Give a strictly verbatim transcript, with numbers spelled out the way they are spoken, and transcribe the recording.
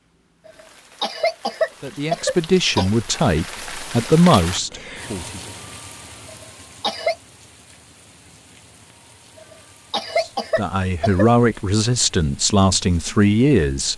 that the expedition would take, at the most, forty days. A heroic resistance lasting three years